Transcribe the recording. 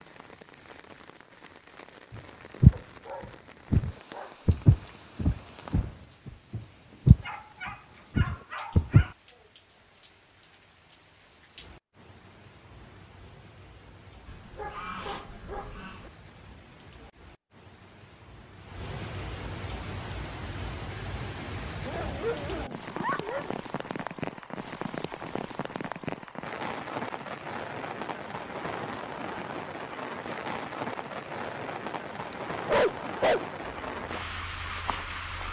(no speech)